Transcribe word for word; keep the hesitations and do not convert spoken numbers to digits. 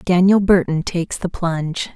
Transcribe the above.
Daniel Burton takes the plunge.